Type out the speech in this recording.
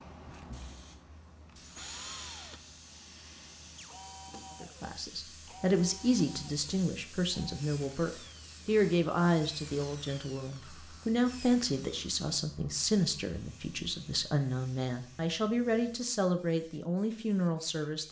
Other classes, that it was easy to distinguish persons of noble birth. Fear gave eyes to the old gentlewoman, who now fancied that she saw something sinister in the features of this unknown man. I shall be ready to celebrate the only funeral service